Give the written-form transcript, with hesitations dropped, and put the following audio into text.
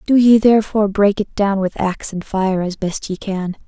Do ye therefore break it down with axe and fire as best ye can.